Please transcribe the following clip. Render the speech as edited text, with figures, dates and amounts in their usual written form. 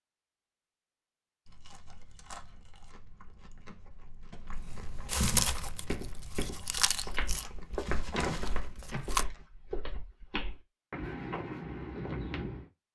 (no speech)